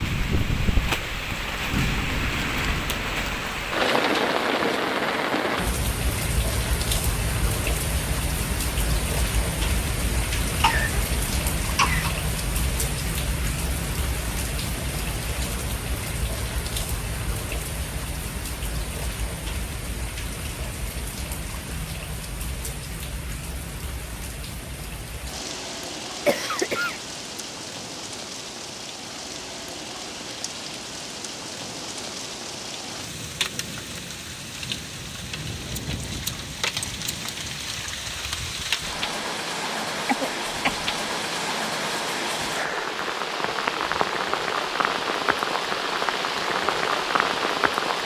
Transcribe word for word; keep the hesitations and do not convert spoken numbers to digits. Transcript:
(no speech)